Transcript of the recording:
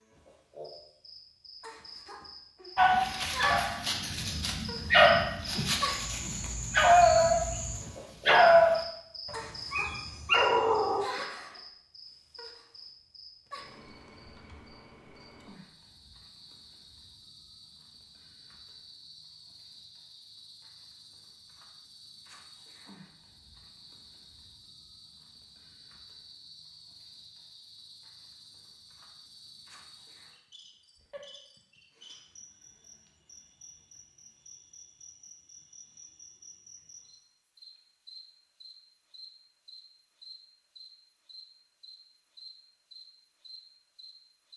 (no speech)